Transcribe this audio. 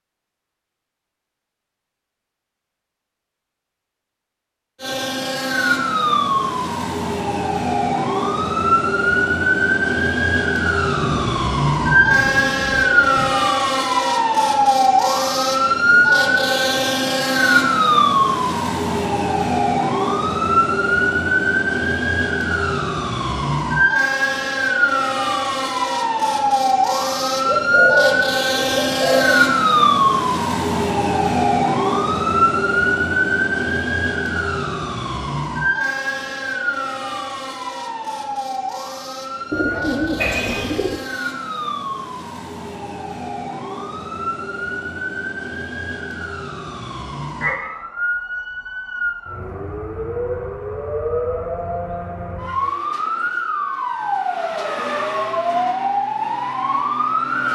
(no speech)